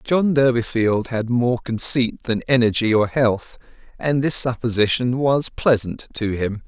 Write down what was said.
John Durbeyfield had more conceit than energy or health, and this supposition was pleasant to him.